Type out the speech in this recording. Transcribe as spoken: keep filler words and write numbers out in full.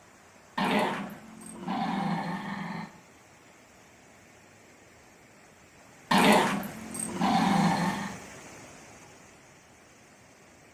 (no speech)